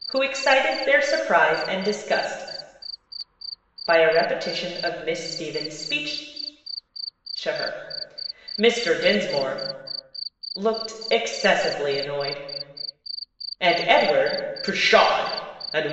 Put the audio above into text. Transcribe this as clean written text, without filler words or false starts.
who excited their surprise and disgust by a repetition of Miss Stevens' speech to her. Mr. Dinsmore looked excessively annoyed, and Edward, pshaw!